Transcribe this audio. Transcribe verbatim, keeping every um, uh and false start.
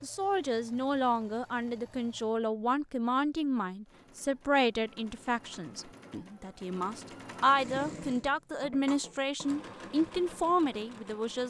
The soldiers, no longer under the control of one commanding mind, separated into factions. That he must either conduct the administration in conformity with the wishes